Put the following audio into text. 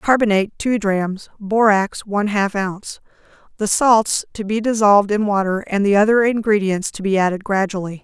carbonate 2 drams, borax 1/2 ounce. The salts to be dissolved in water and the other ingredients to be added gradually.